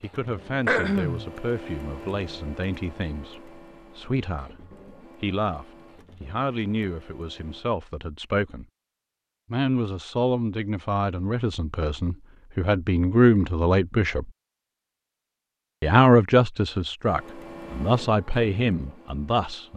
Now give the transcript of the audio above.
He could have fancied there was a perfume of lace and dainty things. "Sweetheart." He laughed. He hardly knew if it was himself that had spoken. Man was a solemn, dignified and reticent person who had been groom to the late bishop. "The hour of justice has struck, and thus I pay him, and thus